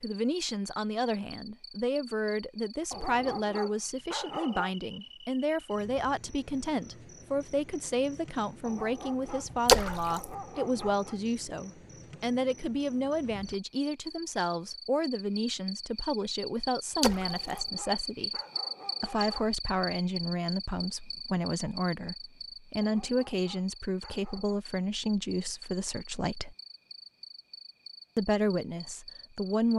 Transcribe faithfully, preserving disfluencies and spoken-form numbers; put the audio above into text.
To the Venetians, on the other hand, they averred that this private letter was sufficiently binding, and therefore they ought to be content, for if they could save the Count from breaking with his father-in-law, it was well to do so, and that it could be of no advantage either to themselves or the Venetians to publish it without some manifest necessity. A five-horsepower engine ran the pumps when it was in order, and on two occasions proved capable of furnishing juice for the searchlight. The better witness, the one